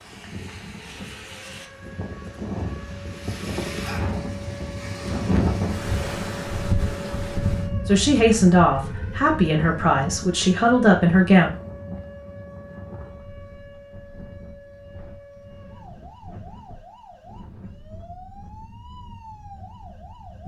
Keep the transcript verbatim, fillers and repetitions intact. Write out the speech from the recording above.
So she hastened off, happy in her prize, which she huddled up in her gown.